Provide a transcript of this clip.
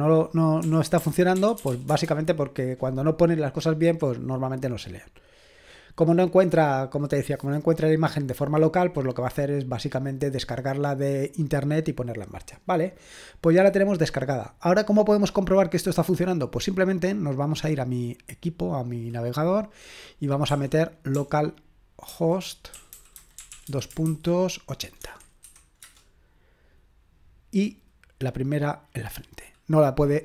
no está funcionando, pues básicamente porque cuando no pones las cosas bien, pues normalmente no se leen. Como no encuentra, como te decía, como no encuentra la imagen de forma local, pues lo que va a hacer es básicamente descargarla de internet y ponerla en marcha. Vale, pues ya la tenemos descargada. Ahora, ¿cómo podemos comprobar que esto está funcionando? Pues simplemente nos vamos a ir a mi equipo, a mi navegador, y vamos a meter localhost 2.80. Y la primera en la frente. No la puede